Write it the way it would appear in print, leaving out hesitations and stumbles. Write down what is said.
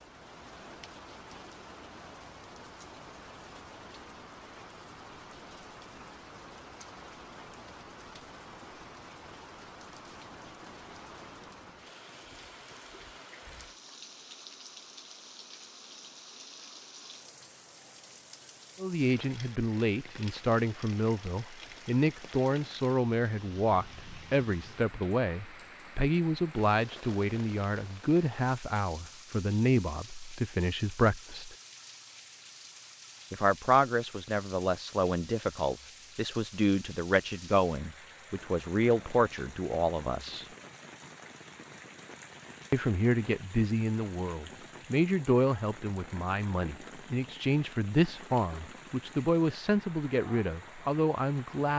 Though the agent had been late in starting from Millville, and Nick Thorne's sorrel mare had walked every step of the way, Peggy was obliged to wait in the yard a good half hour for the nabob to finish his breakfast. If our progress was nevertheless slow and difficult, this was due to the wretched going, which was real torture to all of us. From here to get busy in the world, Major Doyle helped him with my money in exchange for this farm, which the boy was sensible to get rid of, although I'm glad